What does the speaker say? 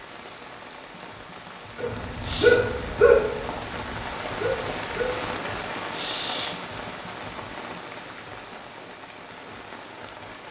(no speech)